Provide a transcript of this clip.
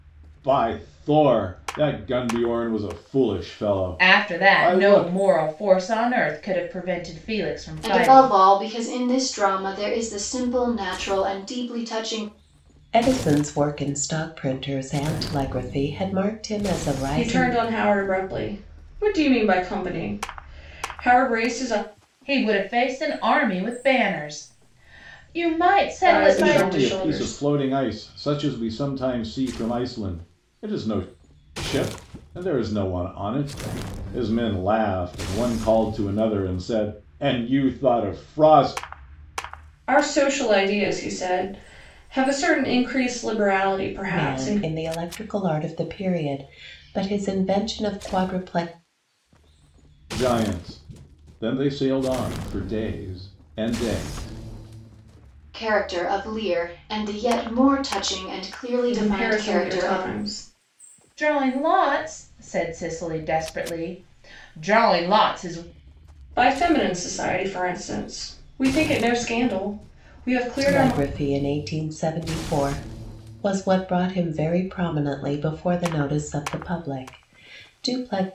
By Thor, that Gunnbjorn was a foolish fellow. After that, no moral force on earth could have prevented Felix from fighting. And above all, because in this drama there is the simple, natural, and deeply touching... Edison's work in stock printers and telegraphy had marked him as a rising... He turned on Howard abruptly. What do you mean by company? Howard raised his... He would have faced an army with banners. You might settle it by... It is only a piece of floating ice, such as we sometimes see from Iceland. It is no ship, and there is no one on it. His men laughed, and one called to another and said, "And you thought of frost." Our social ideas, he said, have a certain increased liberality, perhaps. In the electrical art of the period, but his invention of quadruplex... Giants. Then they sailed on for days and days. Character of Lear, and the yet more touching and clearly defined character of... Drawing lots, said Cicely desperately. Drawing lots is... By feminine society, for instance. We think it no scandal. We have cleared our... Telegraphy in 1874 was what brought him very prominently before the notice of the public. Duplex